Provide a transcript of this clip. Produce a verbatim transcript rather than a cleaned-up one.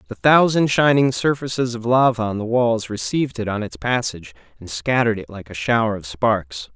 The thousand shining surfaces of lava on the walls received it on its passage and scattered it like a shower of sparks.